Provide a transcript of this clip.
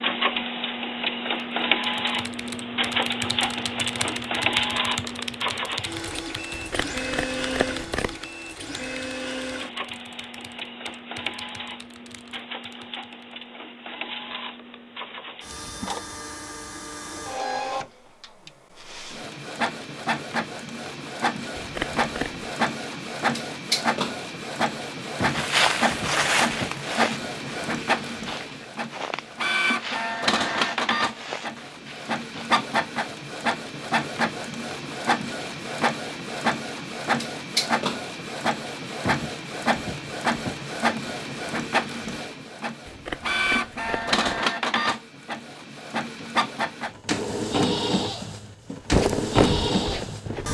(no speech)